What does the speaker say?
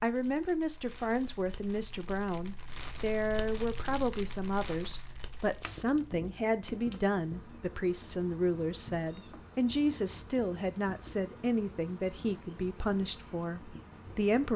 I remember Mr. Farnsworth and Mr. Brown. There were probably some others. But something had to be done, the priests and the rulers said. And Jesus still had not said anything that he could be punished for. The Emperor